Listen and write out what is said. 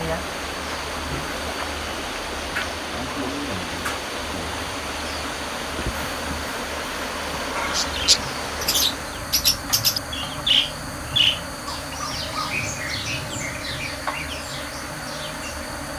ya.